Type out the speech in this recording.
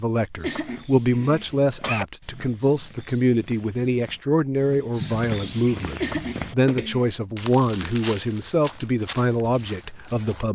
electors will be much less apt to convulse the community with any extraordinary or violent movements than the choice of one who was himself to be the final object of the public